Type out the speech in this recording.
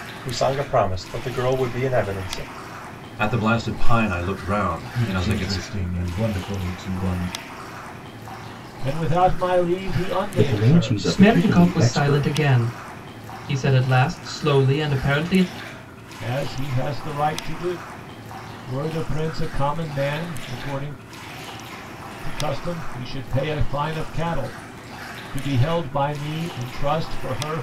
Usanga promised, but the girl would be in evidence. At the blasted pine, I looked round, and I was like, interesting and wonderful to one. And without my leave, he unveiled. Smerdyakov was silent again. He said at last, slowly and apparently, as he has the right to do. Were the prince a common man, according to custom, he should pay a fine of cattle, to be held by me in trust for her